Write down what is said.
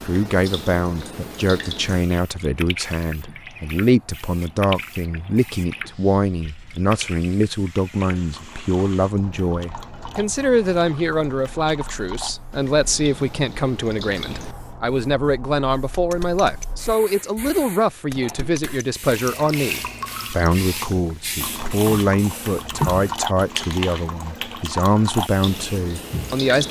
Drew gave a bound that jerked the chain out of Edward's hand and leaped upon the dark thing, licking it, whining, and uttering little dog moans of pure love and joy. Consider that I'm here under a flag of truce, and let's see if we can't come to an agreement. I was never at Glenarm before in my life, so it's a little rough for you to visit your displeasure on me. Bound with cords, his poor lame foot tied tight to the other one. His arms were bound too. On the ice